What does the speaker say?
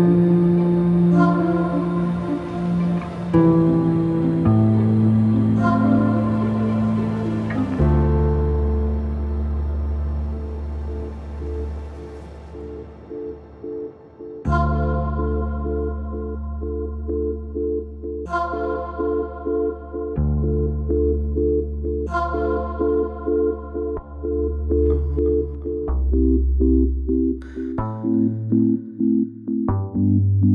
(no speech)